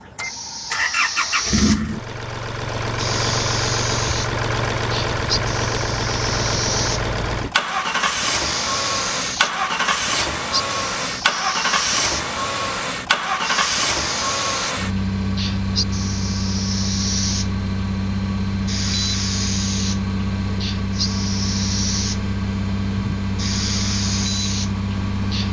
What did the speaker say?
(no speech)